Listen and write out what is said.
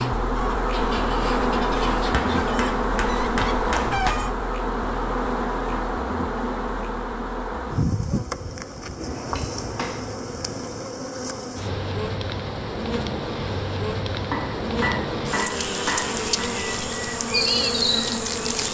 (no speech)